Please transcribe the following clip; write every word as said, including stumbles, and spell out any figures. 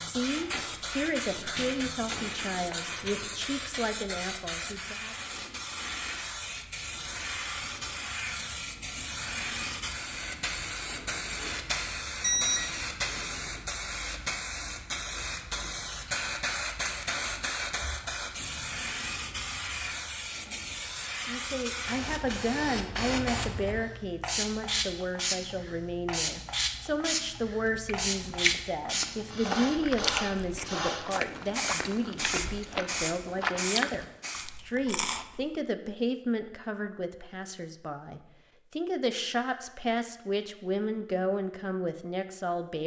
See, here is a pretty, healthy child with cheeks like an apple who basked. You say, I have a gun. I am at the barricade. So much the worse, I shall remain there. So much the worse is easily said. If the duty of some is to depart, that duty should be fulfilled like any other. Street, think of the pavement covered with passers-by. Think of the shops past which women go and come with necks all bare.